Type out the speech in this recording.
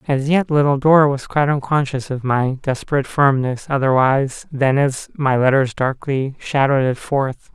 As yet little Dora was quite unconscious of my desperate firmness otherwise than as my letters darkly shadowed it forth.